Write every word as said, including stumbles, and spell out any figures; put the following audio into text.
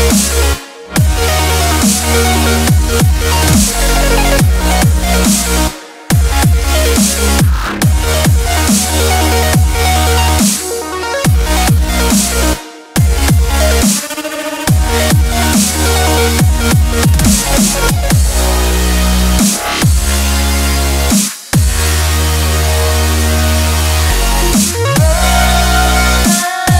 (no speech)